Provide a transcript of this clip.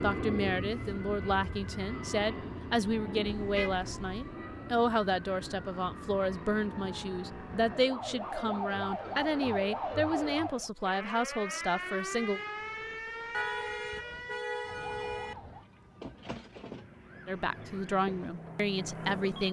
Dr. Meredith and Lord Lackington said as we were getting away last night. Oh, how that doorstep of Aunt Flora's burned my shoes. That they should come round. At any rate, there was an ample supply of household stuff for a single back to the drawing room, carrying into everything